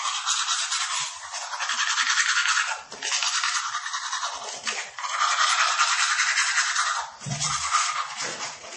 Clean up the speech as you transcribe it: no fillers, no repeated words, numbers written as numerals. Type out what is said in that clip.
(no speech)